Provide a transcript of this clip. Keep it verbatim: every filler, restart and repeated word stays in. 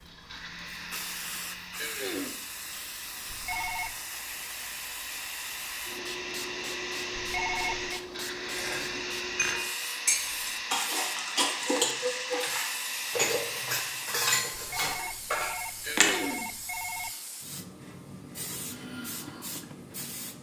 (no speech)